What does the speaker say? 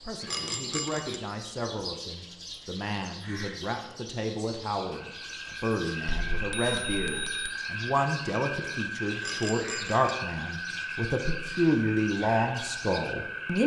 Presently he could recognize several of them. The man who had rapped the table at Howard, a burly man with a red beard, and one delicate-featured, short, dark man with a peculiarly long skull.